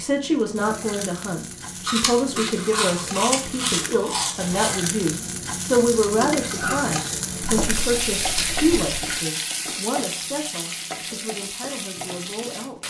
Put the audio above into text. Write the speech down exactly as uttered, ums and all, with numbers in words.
She said she was not going to hunt. She told us we could give her a small piece of ilk, and that would do. So we were rather surprised when she purchased two licenses. One especial, which would entitle her to a bull elk.